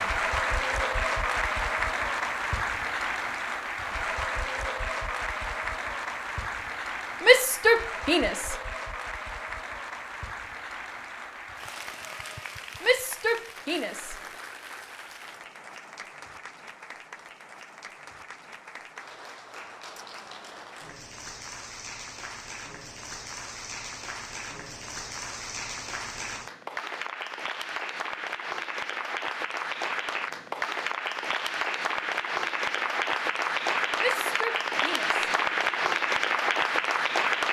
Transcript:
Mr. Penis. Mr. Penis.